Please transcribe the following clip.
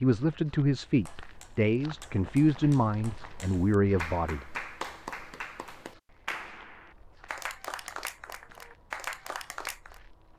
He was lifted to his feet, dazed, confused in mind, and weary of body.